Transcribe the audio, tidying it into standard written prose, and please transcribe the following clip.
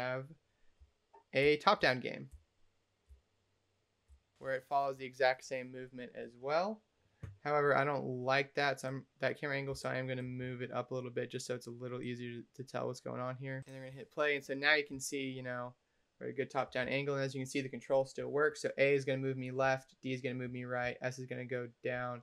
have a top-down game where it follows the exact same movement as well. However, I don't like that, that camera angle, so I am going to move it up a little bit just so it's a little easier to tell what's going on here. And they're going to hit play, and so now you can see, you know, we're at a good top-down angle, and as you can see, the control still works. So A is going to move me left, D is going to move me right, S is going to go down,